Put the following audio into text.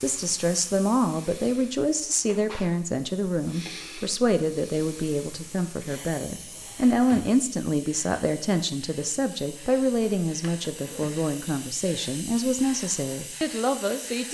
This distressed them all, but they rejoiced to see their parents enter the room, persuaded that they would be able to comfort her better, and Ellen instantly besought their attention to the subject by relating as much of the foregoing conversation as was necessary. "Did lovers eat